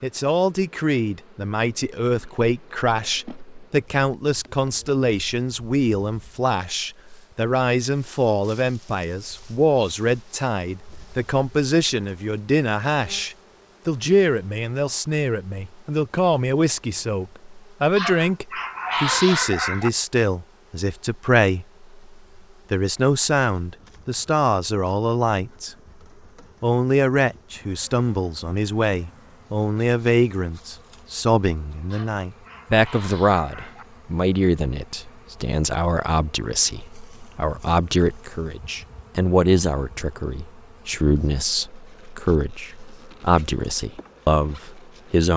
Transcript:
It's all decreed, the mighty earthquake crash, the countless constellations wheel and flash, the rise and fall of empires, war's red tide, the composition of your dinner hash. They'll jeer at me and they'll sneer at me, and they'll call me a whiskey soak. Have a drink. He ceases and is still, as if to pray. There is no sound, the stars are all alight. Only a wretch who stumbles on his way, only a vagrant, sobbing in the night. Back of the rod, mightier than it, stands our obduracy, our obdurate courage. And what is our trickery? Shrewdness, courage, obduracy, love, his own.